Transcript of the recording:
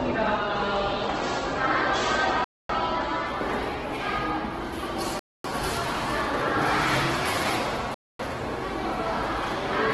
(no speech)